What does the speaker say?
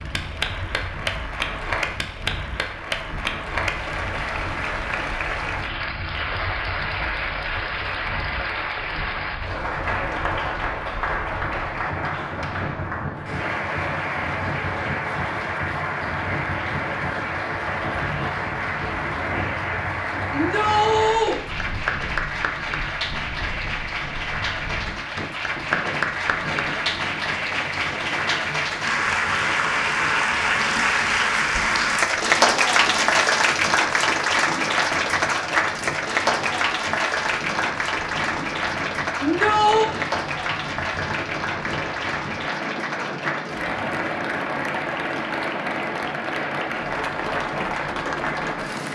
(no speech)